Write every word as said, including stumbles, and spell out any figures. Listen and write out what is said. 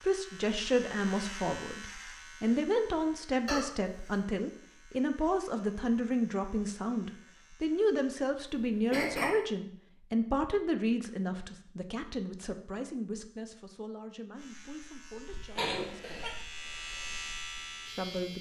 Chris gestured Amos forward, and they went on step by step until, in a pause of the thundering dropping sound, they knew themselves to be near its origin, and parted the reeds enough to the captain, with surprising briskness for so large a man, pulled some folded chairs from his bag. Rumbled the